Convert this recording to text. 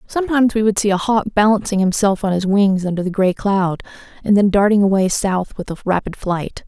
Sometimes we would see a hawk balancing himself on his wings under the gray cloud, and then darting away south with a rapid flight.